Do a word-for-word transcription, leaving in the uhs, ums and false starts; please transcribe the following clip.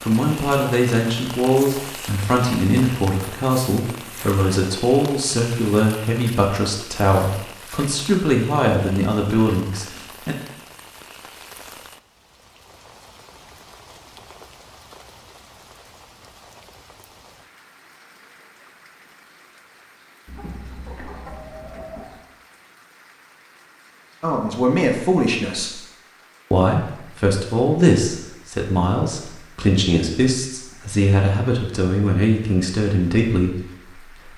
From one part of these ancient walls, and fronting an inner court of the castle, arose a tall, circular, heavy buttressed tower, considerably higher than the other buildings, and arms were mere foolishness. Why, first of all, this, said Miles, clenching his fists, as he had a habit of doing when anything stirred him deeply.